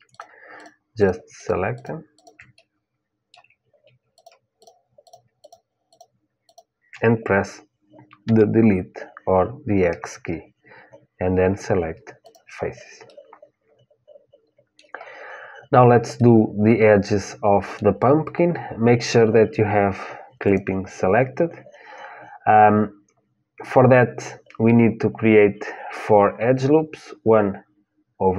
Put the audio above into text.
Just select them, and press the delete or the X key, and then select faces. Now let's do the edges of the pumpkin. Make sure that you have clipping selected. For that we need to create 4 edge loops, one